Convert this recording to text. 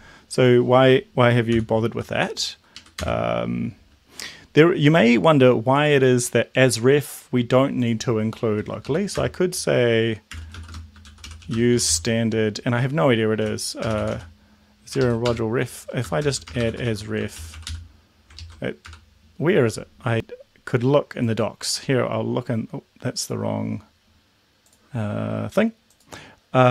So why have you bothered with that? You may wonder why it is that as ref we don't need to include locally. So I could say use standard, and I have no idea what it is. 0 module ref. If I just add as ref, where is it? I could look in the docs. Here I'll look in. Oh, that's the wrong thing.